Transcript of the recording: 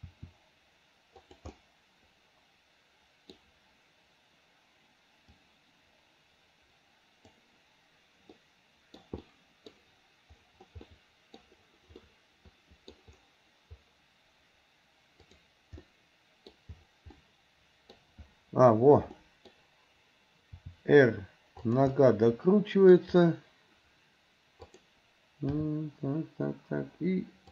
А, во. R. Нога докручивается. Так. И